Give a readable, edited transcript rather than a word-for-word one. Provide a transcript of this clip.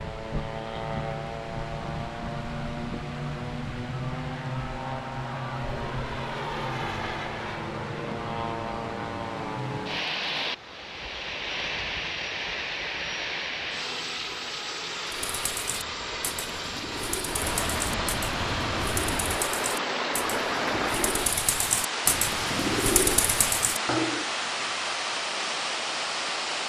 (no speech)